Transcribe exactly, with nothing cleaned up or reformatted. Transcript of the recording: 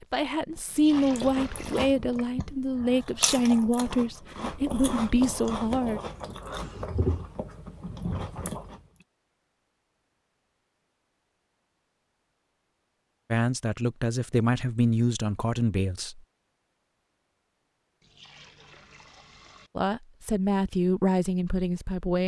If I hadn't seen the white way of the light in the lake of shining waters, it wouldn't be so hard. Vans that looked as if they might have been used on cotton bales. What? Said Matthew, rising and putting his pipe away.